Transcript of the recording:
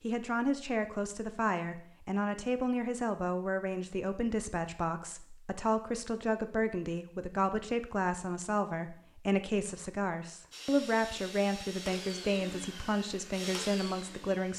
He had drawn his chair close to the fire, and on a table near his elbow were arranged the open dispatch box, a tall crystal jug of Burgundy with a goblet-shaped glass on a salver, and a case of cigars. A thrill of rapture ran through the banker's veins as he plunged his fingers in amongst the glittering